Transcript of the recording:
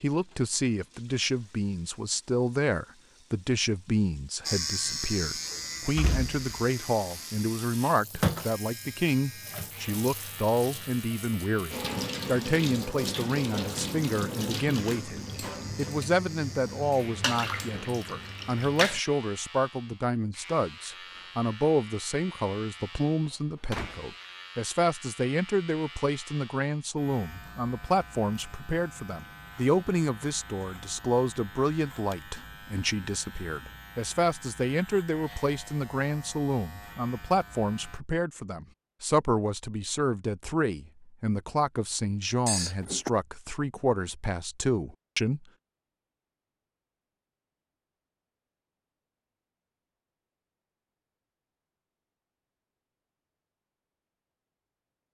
He looked to see if the dish of beans was still there. The dish of beans had disappeared. Queen entered the great hall, and it was remarked that, like the king, she looked dull and even weary. D'Artagnan placed a ring on his finger and again waited. It was evident that all was not yet over. On her left shoulder sparkled the diamond studs, on a bow of the same color as the plumes in the petticoat. As fast as they entered, they were placed in the grand saloon, on the platforms prepared for them. The opening of this door disclosed a brilliant light, and she disappeared. As fast as they entered, they were placed in the grand saloon, on the platforms prepared for them. Supper was to be served at 3, and the clock of St. Jean had struck 2:15.